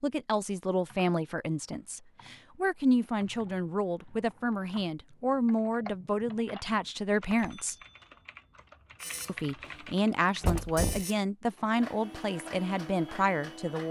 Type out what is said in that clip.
Look at Elsie's little family, for instance. Where can you find children ruled with a firmer hand or more devotedly attached to their parents? And Ashlands was, again, the fine old place it had been prior to the war.